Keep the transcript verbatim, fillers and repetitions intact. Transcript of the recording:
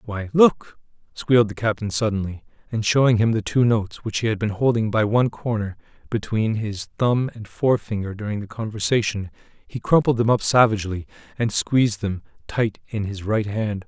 "Why, look!" squealed the captain suddenly, and showing him the two notes which he had been holding by one corner between his thumb and forefinger during the conversation, he crumpled them up savagely and squeezed them tight in his right hand.